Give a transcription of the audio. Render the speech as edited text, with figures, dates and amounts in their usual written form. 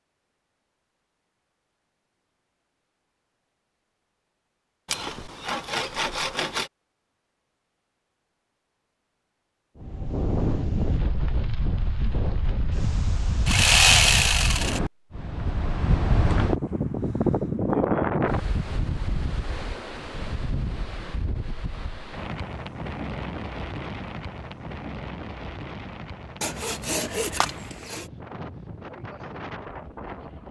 (no speech)